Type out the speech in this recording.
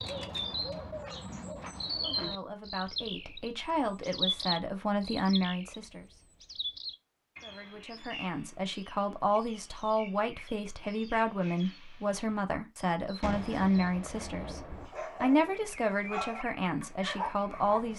A girl of about 8, a child, it was said, of one of the unmarried sisters. Discovered which of her aunts, as she called all these tall, white-faced, heavy-browed women, was her mother, said of one of the unmarried sisters. I never discovered which of her aunts, as she called all these